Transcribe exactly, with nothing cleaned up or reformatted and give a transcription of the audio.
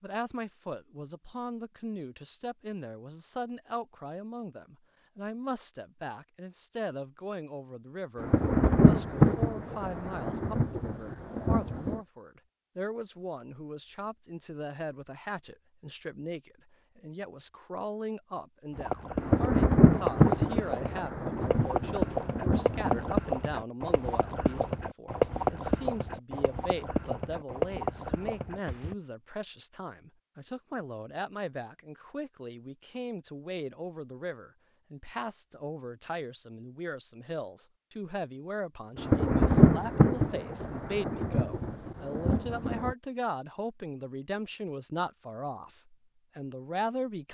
But as my foot was upon the canoe to step in there was a sudden outcry among them, and I must step back, and instead of going over the river, I must go four or five miles up the river, farther northward. There was one who was chopped into the head with a hatchet, and stripped naked, and yet was crawling up and down. Parting thoughts here I had about my poor children, who were scattered up and down among the wild beasts of the forest. It seems to be a bait the devil lays, to make men lose their precious time. I took my load at my back, and quickly we came to wade over the river, and passed over tiresome and wearisome hills, too heavy, whereupon she gave me a slap in the face, and bade me go. I lifted up my heart to God, hoping the redemption was not far off, and the rather because